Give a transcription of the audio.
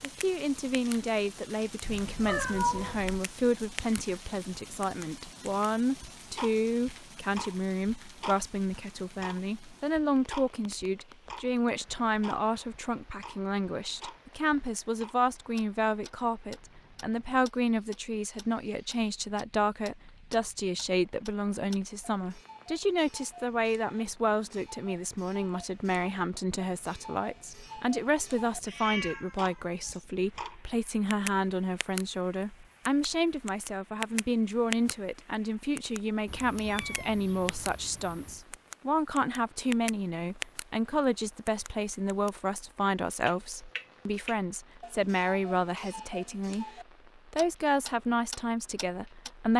The few intervening days that lay between commencement and home were filled with plenty of pleasant excitement. 1, 2, counted Miriam, grasping the kettle firmly. Then a long talk ensued, during which time the art of trunk packing languished. The campus was a vast green velvet carpet, and the pale green of the trees had not yet changed to that darker, dustier shade that belongs only to summer. "Did you notice the way that Miss Wells looked at me this morning?" muttered Mary Hampton to her satellites. "And it rests with us to find it," replied Grace softly, placing her hand on her friend's shoulder. "I'm ashamed of myself for having been drawn into it, and in future you may count me out of any more such stunts. One can't have too many, you know, and college is the best place in the world for us to find ourselves. Be friends," said Mary rather hesitatingly. "Those girls have nice times together, and they